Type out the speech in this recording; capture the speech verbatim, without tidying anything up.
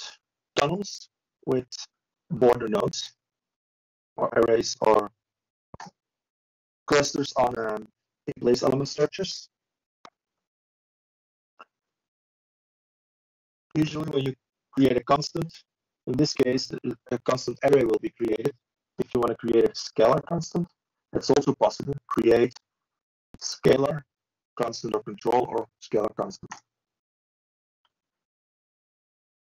tunnels with border nodes or arrays or clusters on um, in-place element structures. Usually when you create a constant, in this case a constant array will be created. If you want to create a scalar constant, that's also possible. Create scalar constant or control or scalar constant.